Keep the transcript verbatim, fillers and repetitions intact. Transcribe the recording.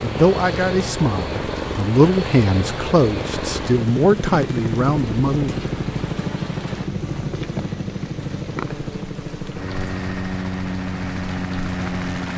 Though I got a smile, the little hands closed still more tightly round the mother's.